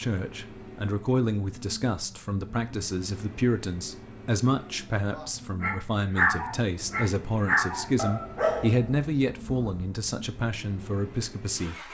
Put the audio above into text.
Church, and recoiling with disgust from the practices of the Puritans. As much, perhaps, from refinement of taste as abhorrence of schism, he had never yet fallen into such a passion for episcopacy